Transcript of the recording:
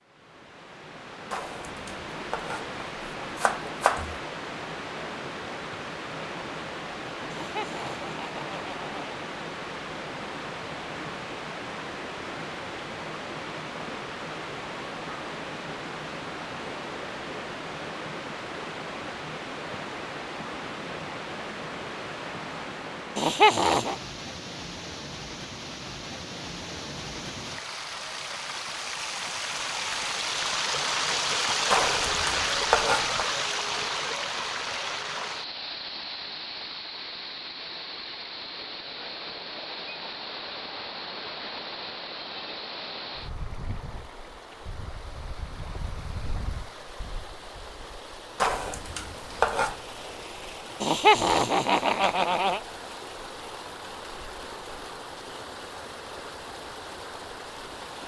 (no speech)